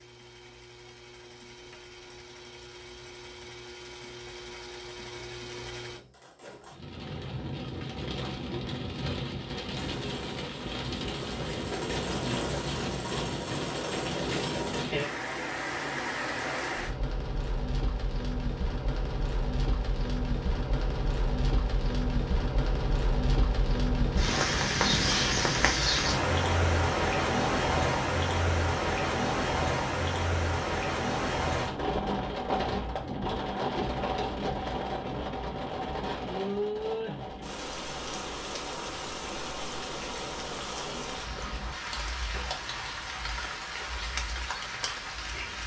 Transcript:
(no speech)